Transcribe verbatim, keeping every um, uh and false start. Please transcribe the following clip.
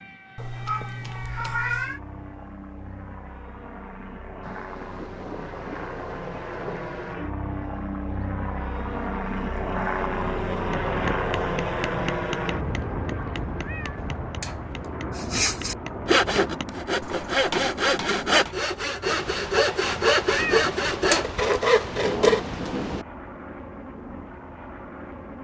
(no speech)